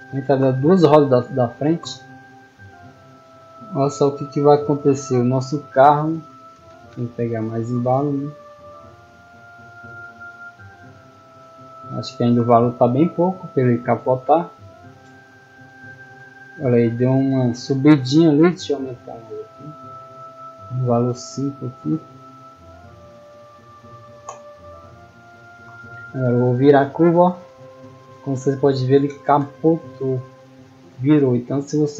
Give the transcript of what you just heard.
Vem cá, duas rodas da frente. Olha só o que vai acontecer. O nosso carro tem que pegar mais embalo, né? Acho que ainda o valor está bem pouco para ele capotar. Olha aí, deu uma subidinha ali. Deixa eu aumentar aqui. O valor 5 aqui. Agora eu vou virar a curva, ó. Como vocês podem ver, ele capotou, virou. Então se você